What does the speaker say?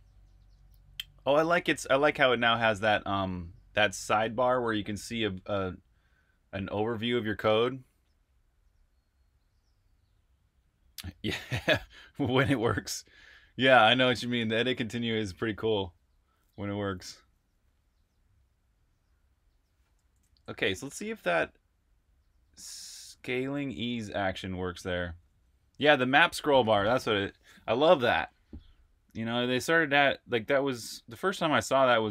Oh, I like how it now has that that sidebar where you can see an overview of your code. Yeah, when it works. Yeah, I know what you mean. The edit continue is pretty cool when it works. Okay, so let's see if that scaling ease action works there. Yeah, the map scroll bar, that's what I love that. You know, they started that, like, that was the first time I saw that was